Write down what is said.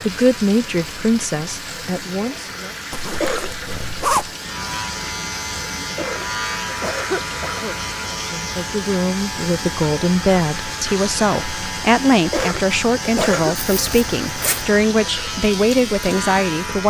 The good-natured princess at once entered the room with the golden bed. He was so. At length, after a short interval from speaking, during which they waited with anxiety for what